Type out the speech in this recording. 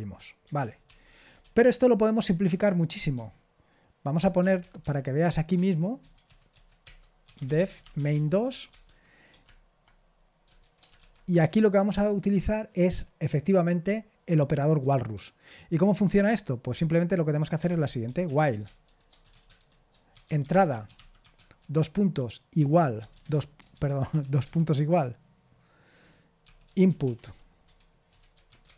Vale. Pero esto lo podemos simplificar muchísimo. Vamos a poner, para que veas aquí mismo, def main2. Y aquí lo que vamos a utilizar es efectivamente el operador walrus. ¿Y cómo funciona esto? Pues simplemente lo que tenemos que hacer es la siguiente. While entrada igual input